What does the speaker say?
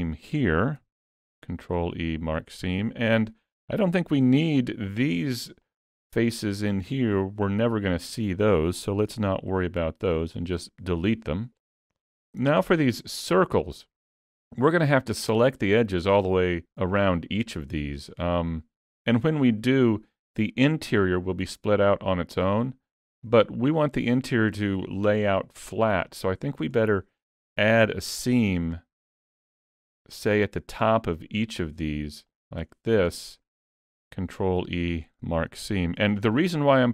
here. Control E, mark seam. And I don't think we need these faces in here. We're never going to see those, so let's not worry about those and just delete them. Now for these circles, we're going to have to select the edges all the way around each of these. And when we do, the interior will be split out on its own, but we want the interior to lay out flat. So I think we better add a seam, say at the top of each of these, like this. Control E, mark seam. And the reason why I'm